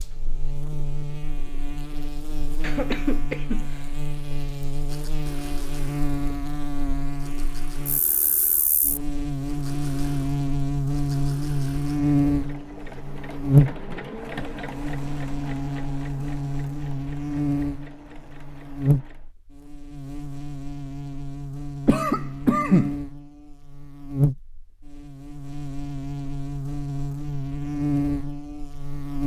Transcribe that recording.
(no speech)